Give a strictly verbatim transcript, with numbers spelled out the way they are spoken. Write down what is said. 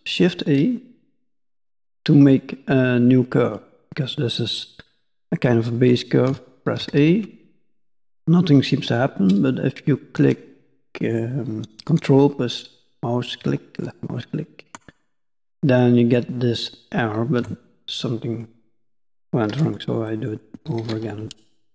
Shift A to make a new curve, because this is a kind of a base curve. Press A, nothing seems to happen, but if you click um, Control plus mouse click, left mouse click, then you get this error, but something went wrong, so I do it over again.